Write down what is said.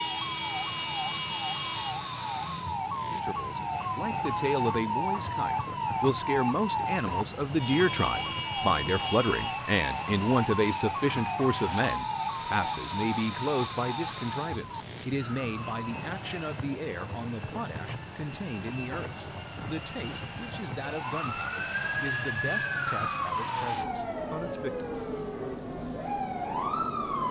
Like the tail of a boy's kite, will scare most animals of the deer tribe by their fluttering, and in want of a sufficient force of men, passes may be closed by this contrivance. It is made by the action of the air on the potash contained in the earths. The taste, which is that of gunpowder, is the best test of its presence on its victim.